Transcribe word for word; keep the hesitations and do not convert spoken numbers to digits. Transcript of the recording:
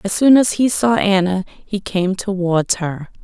As soon as he saw Anna, he came towards her.